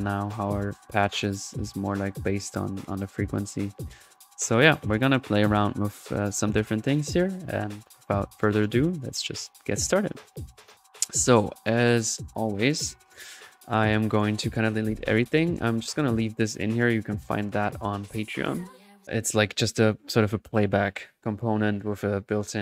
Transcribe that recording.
now how our patch is more like based on the frequency. So yeah, we're gonna play around with some different things here, and without further ado, let's just get started. So as always, I am going to kind of delete everything. I'm just gonna leave this in here. You can find that on Patreon. It's like just a sort of a playback component with a built-in